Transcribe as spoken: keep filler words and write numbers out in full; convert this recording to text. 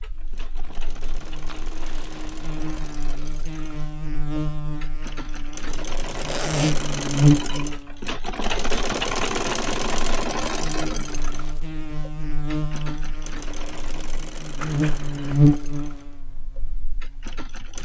(no speech)